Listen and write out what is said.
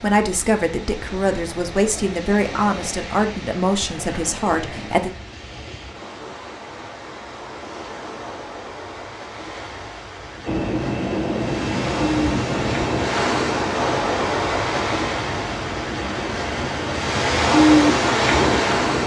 When I discovered that Dick Carruthers was wasting the very honest and ardent emotions of his heart at the